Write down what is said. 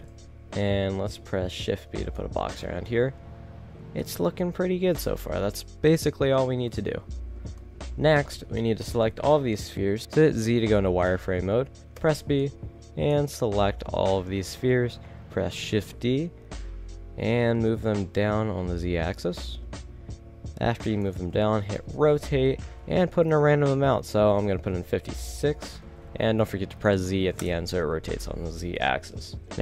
And let's press Shift B to put a box around here. It's looking pretty good so far. That's basically all we need to do. Next, we need to select all of these spheres. Hit Z to go into wireframe mode, press B, and select all of these spheres. Press Shift D, and move them down on the Z axis. After you move them down, hit rotate, and put in a random amount. So I'm going to put in 56, and don't forget to press Z at the end so it rotates on the Z axis.